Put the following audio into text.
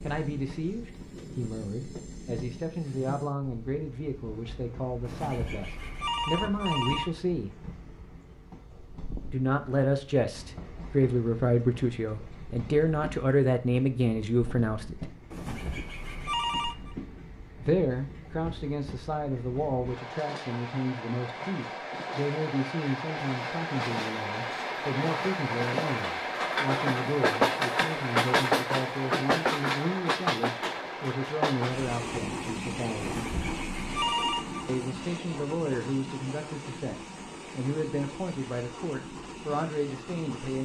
"Can I be deceived?" he murmured, as he stepped into the oblong and grated vehicle which they called the salad desk. "Never mind, we shall see." "Do not let us jest," gravely replied Bertuccio, "and dare not to utter that name again as you have pronounced it." There, crouched against the side of the wall which attracts and retains the most heat, they may be seen sometimes talking to one another, but more frequently alone, watching the door, which sometimes opens to call forth one from the room established, or to throw in the other outfit to follow them. There was stationed the lawyer who was to conduct his defense, and who had been appointed by the court for André Despain to pay